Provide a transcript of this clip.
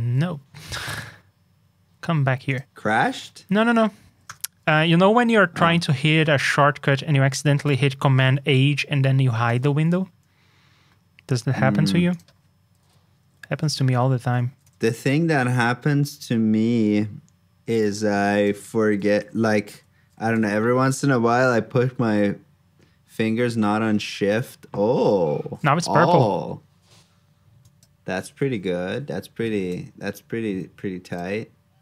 Nope. Come back here. Crashed? No. You know when you're trying to hit a shortcut and you accidentally hit Command H and then you hide the window? Does that happen to you? Happens to me all the time. The thing that happens to me is I forget, like, I don't know, every once in a while I put my fingers not on shift. Oh. Now it's purple. That's pretty good. That's pretty tight.